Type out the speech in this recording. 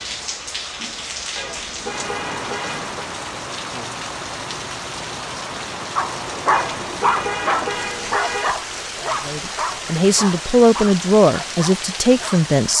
And hastened to pull open a drawer, as if to take from thence